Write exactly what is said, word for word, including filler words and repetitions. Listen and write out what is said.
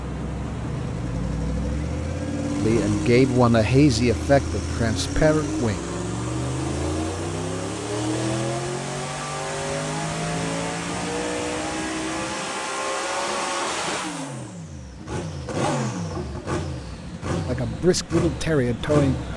and gave one a hazy effect of transparent wing. Like a brisk little terrier towing